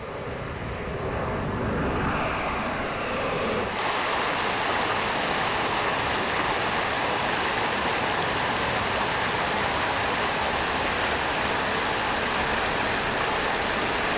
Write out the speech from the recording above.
(no speech)